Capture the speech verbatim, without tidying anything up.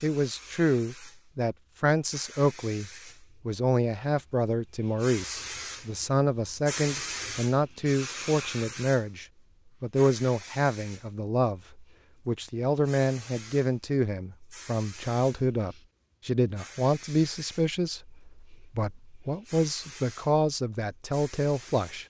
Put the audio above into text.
It was true that Francis Oakley was only a half-brother to Maurice, the son of a second and not too fortunate marriage, but there was no halving of the love which the elder man had given to him from childhood up. She did not want to be suspicious, but what was the cause of that telltale flush?